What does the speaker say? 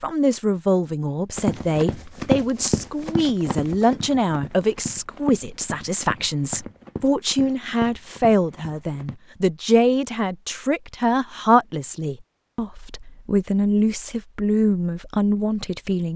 From this revolving orb, said they would squeeze a luncheon hour of exquisite satisfactions. Fortune had failed her then. The jade had tricked her heartlessly. Oft, with an elusive bloom of unwanted feeling,